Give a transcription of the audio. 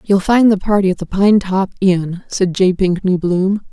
"You'll find the party at the Pine Top Inn," said J. Pinkney Bloom.